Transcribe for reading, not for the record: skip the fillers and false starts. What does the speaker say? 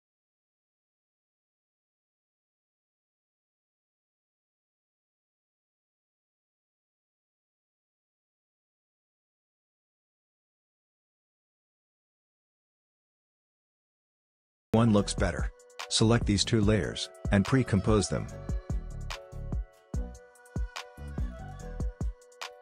One looks better. Select these two layers, and pre-compose them.